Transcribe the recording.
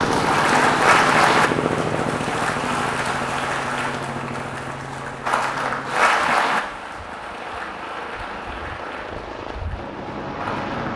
(no speech)